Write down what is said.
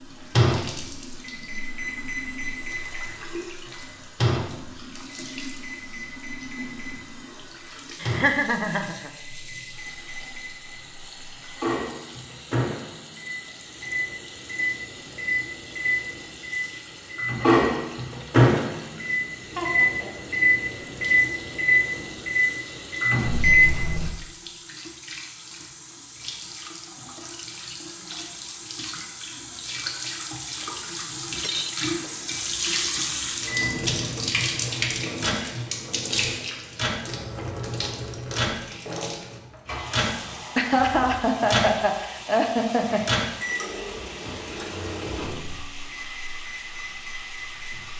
(no speech)